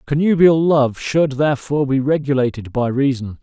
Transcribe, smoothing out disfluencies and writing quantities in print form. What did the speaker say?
Connubial love should therefore be regulated by reason,